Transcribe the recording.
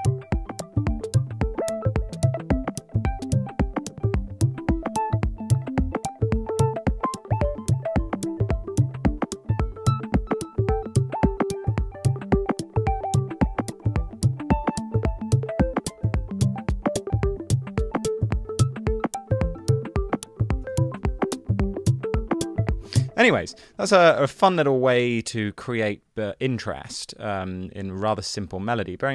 Anyways, that's a fun little way to create interest in rather simple melody.